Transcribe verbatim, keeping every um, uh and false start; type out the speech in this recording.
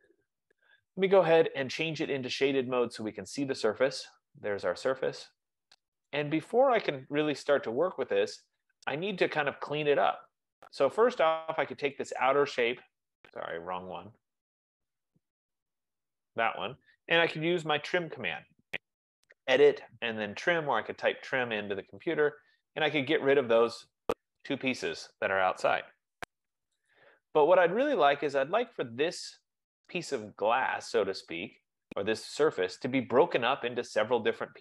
Let me go ahead and change it into shaded mode so we can see the surface. There's our surface. And before I can really start to work with this, I need to kind of clean it up. So first off, I could take this outer shape, sorry, wrong one, that one, and I could use my trim command. Edit and then trim, or I could type trim into the computer, and I could get rid of those two pieces that are outside. But what I'd really like is I'd like for this piece of glass, so to speak, or this surface to be broken up into several different